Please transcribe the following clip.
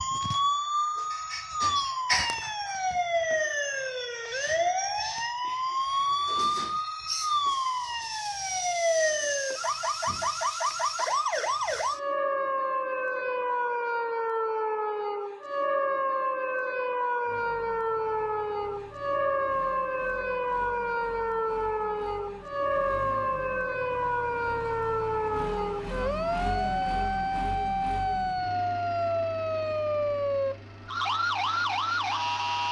(no speech)